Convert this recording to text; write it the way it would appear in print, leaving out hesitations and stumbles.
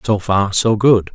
So far, so good.